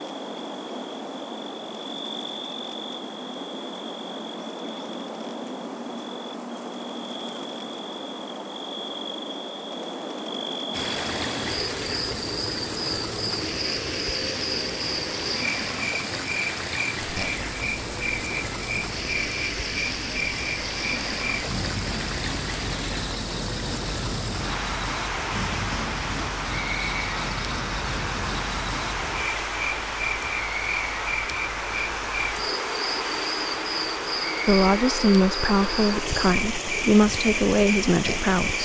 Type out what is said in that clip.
The largest and most powerful of its kind, we must take away his magic powers.